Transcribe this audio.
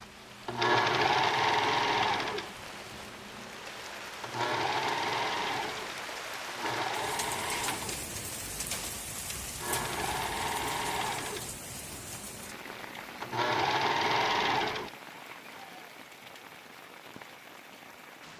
(no speech)